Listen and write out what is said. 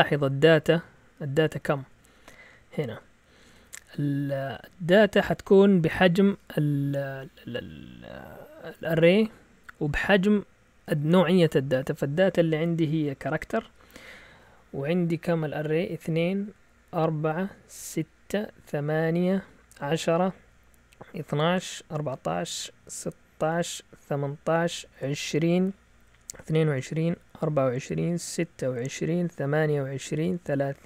لاحظ الداتا كم هنا. الداتا حتكون بحجم الاري وبحجم نوعية الداتا. فالداتا اللي عندي هي كاركتر، وعندي كم الاري 2 4 6 8 10 12 14 16 18 20 22 24 26 28 30